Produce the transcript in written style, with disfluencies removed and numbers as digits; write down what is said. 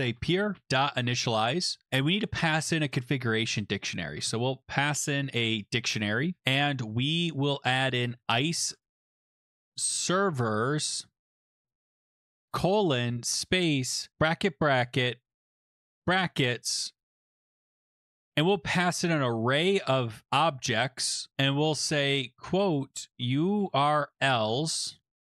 say peer.initialize, and we need to pass in a configuration dictionary. So we'll pass in a dictionary, and we will add in ICE servers : space brackets, and we'll pass in an array of objects, and we'll say quote URLs